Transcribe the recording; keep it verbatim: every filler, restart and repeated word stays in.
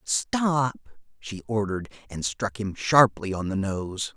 "Stop!" she ordered and struck him sharply on the nose.